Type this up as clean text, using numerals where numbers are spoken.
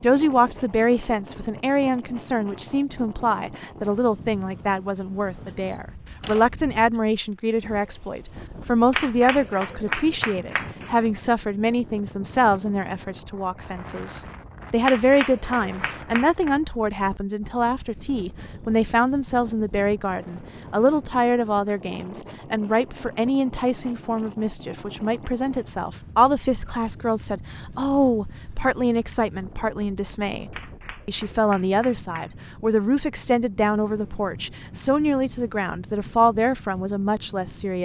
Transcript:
Josie walked the Barry fence with an airy unconcern which seemed to imply that a little thing like that wasn't worth a dare. Reluctant admiration greeted her exploit, for most of the other girls could appreciate it, having suffered many things themselves in their efforts to walk fences. They had a very good time, and nothing untoward happened until after tea, when they found themselves in the Barry garden, a little tired of all their games, and ripe for any enticing form of mischief which might present itself. All the 5th class girls said "Oh!" partly in excitement, partly in dismay. She fell on the other side, where the roof extended down over the porch, so nearly to the ground that a fall therefrom was a much less serious